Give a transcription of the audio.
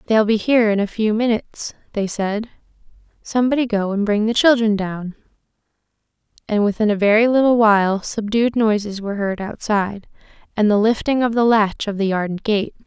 "They'll be here in a few minutes," they said. "Somebody go and bring the children down." And within a very little while subdued noises were heard outside, and the lifting of the latch of the yard gate.